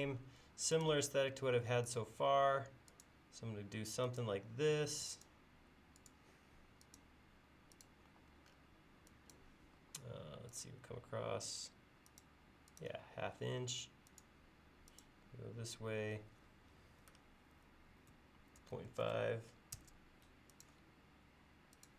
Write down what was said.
Similar aesthetic to what I've had so far. So I'm going to do something like this. Let's see, we'll come across, yeah, 1/2 inch. Go this way, 0.5.